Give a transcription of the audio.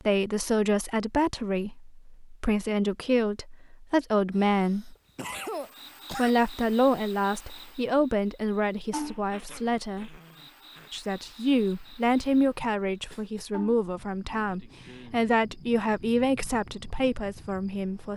day the soldiers at the battery. Prince Andrew killed that old man. When left alone at last, he opened and read his wife's letter. She said you lent him your carriage for his removal from town, and that you have even accepted papers from him for